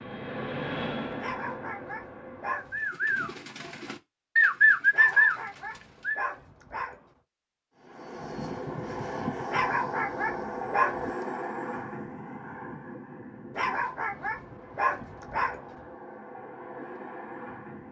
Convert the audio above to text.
(no speech)